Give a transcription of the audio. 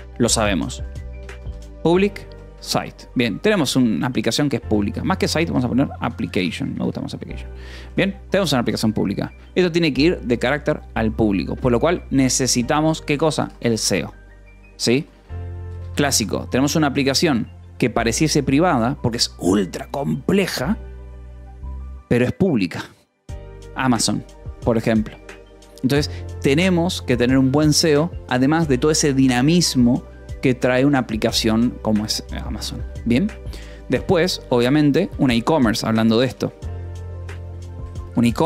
lo sabemos. Public Site. Bien, tenemos una aplicación que es pública. Más que site vamos a poner application. Me gusta más application. Bien, tenemos una aplicación pública. Esto tiene que ir de carácter al público. Por lo cual necesitamos, ¿qué cosa? El SEO. ¿Sí? Clásico. Tenemos una aplicación que pareciese privada porque es ultra compleja, pero es pública. Amazon, por ejemplo. Entonces, tenemos que tener un buen SEO, además de todo ese dinamismo que trae una aplicación como es Amazon. Bien. Después, obviamente, una e-commerce, hablando de esto. Un e-commerce